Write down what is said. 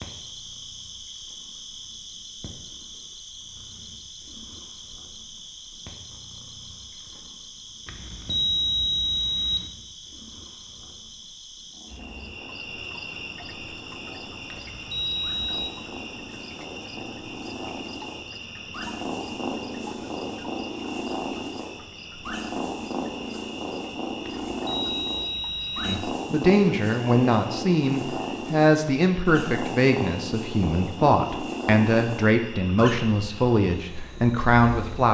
The danger, when not seen, has the imperfect vagueness of human thought. Draped in motionless foliage and crowned with flowers